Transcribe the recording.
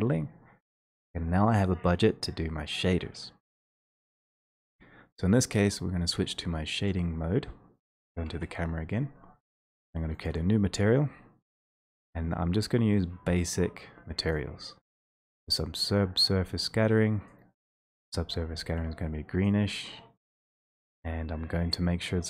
And now I have a budget to do my shaders. So in this case, we're going to switch to my shading mode. Go into the camera again. I'm going to create a new material. And I'm just going to use basic materials. Some subsurface scattering. Subsurface scattering is going to be greenish. And I'm going to make sure it's